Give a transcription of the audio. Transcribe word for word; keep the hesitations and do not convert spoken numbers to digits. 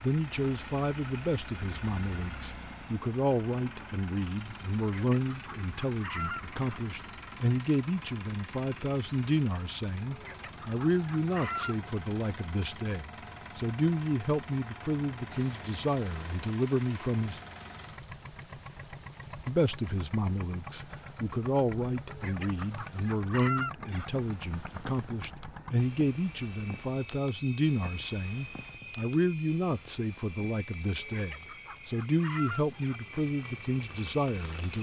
Then he chose five of the best of his Mamelukes, who could all write and read, and were learned, intelligent, accomplished, and he gave each of them five thousand dinars, saying, I reared you not save for the like of this day. So do ye help me to further the king's desire, and deliver me from his... The best of his Mamelukes, who could all write and read, and were learned, intelligent, accomplished, and he gave each of them five thousand dinars, saying, I reared you not save for the like of this day. So do ye help me to further the king's desire, and